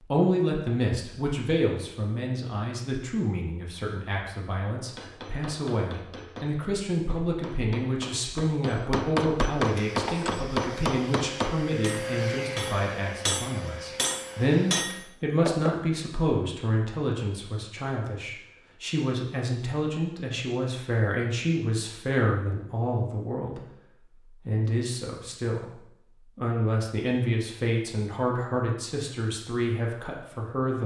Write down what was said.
Only let the mist, which veils from men's eyes the true meaning of certain acts of violence, pass away, and the Christian public opinion which is springing up would overpower the extinct public opinion which permitted and justified acts of violence. Then it must not be supposed her intelligence was childish. She was as intelligent as she was fair, and she was fairer than all the world, and is so still, unless the envious fates and hard-hearted sisters three have cut for her the